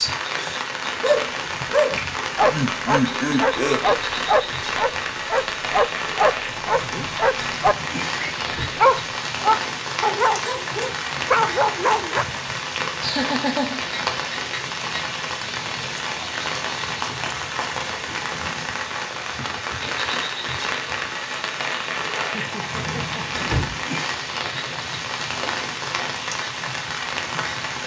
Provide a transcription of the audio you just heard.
(no speech)